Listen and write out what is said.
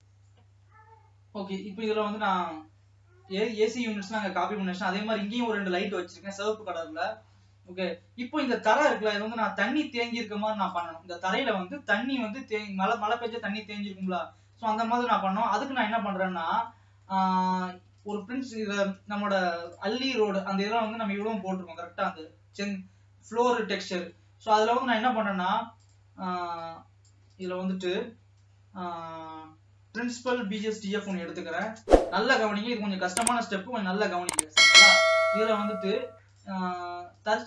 Okay, இப்போ இதுல வந்து நான் ஏசி யூனிட்ஸ் நாங்க காப்பி பண்ணிட்டேன். அதே மாதிரி இங்கேயும் ஒரு 2 லைட் வச்சிருக்கேன் சிவப்பு கலர்ல. ஓகே, இப்போ இந்த தரை இருக்குல்ல, இது வந்து நான் தண்ணி தேங்கி இருக்க மாதிரி நான் பண்ணணும். இந்த தரையில வந்து தண்ணி வந்து மழை பெஞ்ச தண்ணி தேங்கி இருக்கும்ல, ஸோ அந்த மாதிரி நான் பண்ணோம். அதுக்கு நான் என்ன பண்றேன்னா ஒரு பிரின்ஸ் நம்மளோட அல்லி ரோடு அந்த இதெல்லாம் வந்து நம்ம இவ்வளவு போட்டிருக்கோம் கரெக்டா, அந்த ஃப்ளோர் டெக்ஸ்சர். ஸோ அதுல வந்து நான் என்ன பண்றேன்னா இதுல வந்துட்டு பிரின்சிபல் BGSDF ஒன்று எடுத்துக்கிறேன். நல்லா கவனிங்க, இது கொஞ்சம் கஷ்டமான ஸ்டெப், கொஞ்சம் நல்லா கவனிங்க சரிங்களா. இதுல வந்துட்டு